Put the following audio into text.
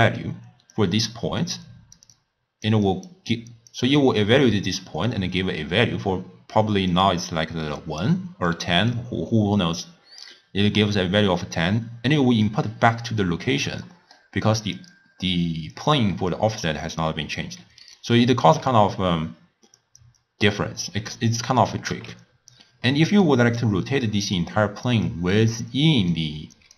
value for this point, and it will evaluate this point and give a value for probably now it's like the 1 or 10, who knows. It gives a value of 10, and it will input back to the location because the plane for the offset has not been changed. So it causes kind of difference. It's kind of a trick. And if you would like to rotate this entire plane within the